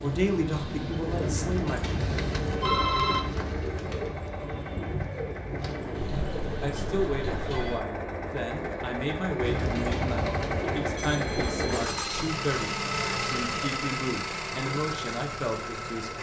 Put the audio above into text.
Or daily dog that you will let slay my I still waited for a while. Then, I made my way to the main battle. Its time piece marked 2:30, between deeply moved, and emotion I felt was too